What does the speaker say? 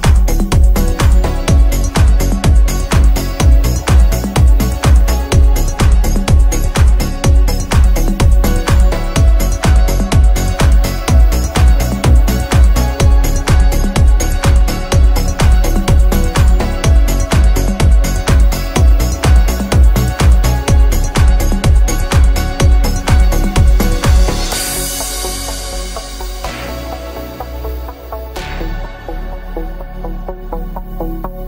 (no speech)